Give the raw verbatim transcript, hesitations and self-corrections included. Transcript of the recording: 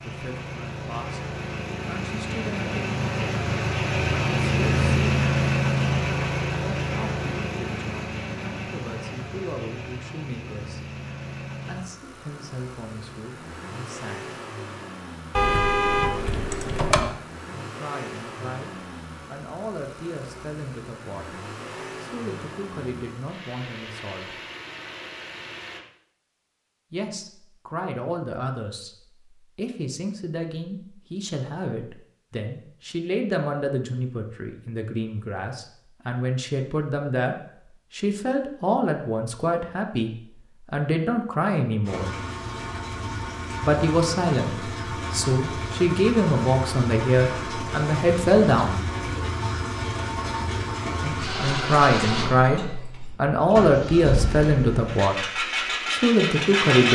Shoemakers and set himself on his roof and sang. Cried and cried, and all her tears fell into the pot. Surely the Kukari did not want any salt. Yes, cried all the others. If he sings it again, he shall have it. Then she laid them under the juniper tree in the green grass, and when she had put them there, she felt all at once quite happy and did not cry any more. But he was silent, so she gave him a box on the ear and the head fell down. And cried and cried, and all her tears fell into the pot. So that the Kukari